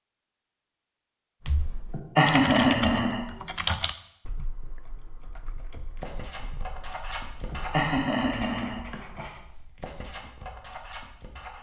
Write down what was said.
(no speech)